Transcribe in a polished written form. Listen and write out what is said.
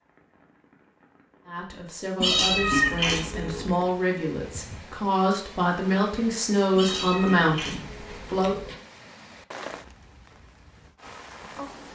That of several other springs and small rivulets caused by the melting snows on the mountain float